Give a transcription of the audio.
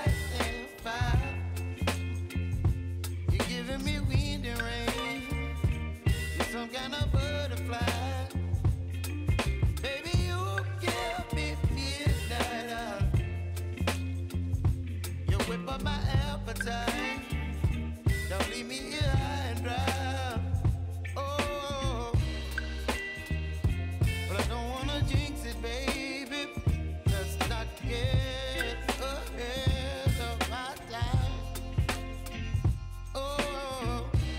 and fire. You're giving me wind and rain, you're some kind of butterfly. Baby, you give me midnight. You whip up my appetite. Don't leave me here high and dry. Oh, but I don't wanna jinx it, baby. Let's not get ahead of my time. Oh,